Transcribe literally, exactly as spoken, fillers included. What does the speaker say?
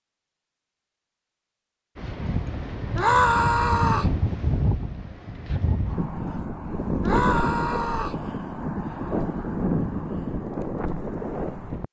(no speech)